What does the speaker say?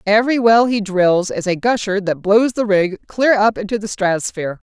Every well he drills is a gusher that blows the rig clear up into the stratosphere.